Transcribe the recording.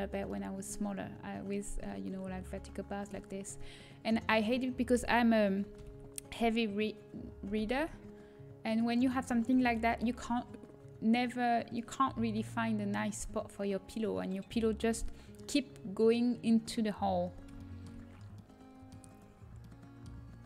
But when I was smaller, with you know, like vertical bars like this, and I hate it because I'm a heavy reader, and when you have something like that, you can't really find a nice spot for your pillow, and your pillow just keep going into the hole.